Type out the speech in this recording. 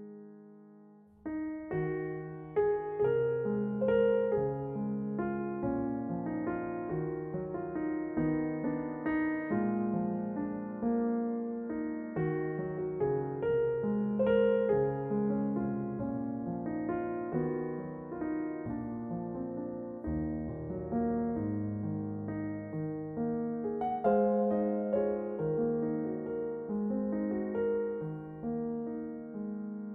(no speech)